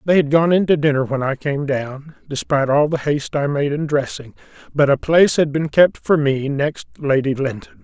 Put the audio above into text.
They had gone into dinner when I came down, despite all the haste I made in dressing, but a place had been kept for me next Lady Linton.